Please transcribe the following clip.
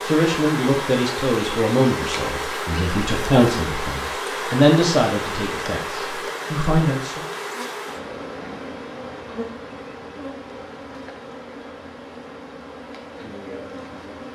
Sir Richmond looked at his toes for a moment or so, as if he took counsel with them, and then decided to take offense. You'll find out, sir.